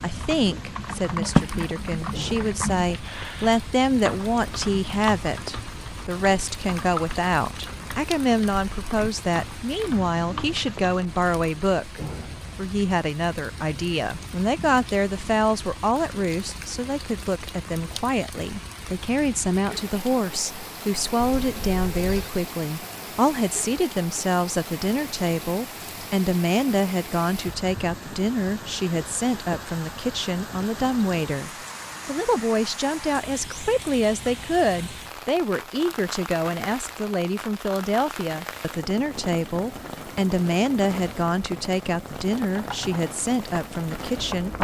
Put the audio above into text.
"I think," said Mr. Peterkin, "she would say, 'Let them that want tea have it. The rest can go without.'" Agamemnon proposed that, meanwhile, he should go and borrow a book, for he had another idea. When they got there, the fowls were all at roost, so they could look at them quietly. They carried some out to the horse, who swallowed it down very quickly. All had seated themselves at the dinner table, and Amanda had gone to take out the dinner she had sent up from the kitchen on the dumbwaiter. The little boys jumped out as quickly as they could. They were eager to go and ask the lady from Philadelphia at the dinner table, and Amanda had gone to take out the dinner she had sent up from the kitchen